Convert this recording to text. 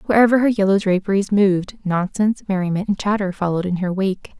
Wherever her yellow draperies moved, nonsense, merriment, and chatter followed in her wake.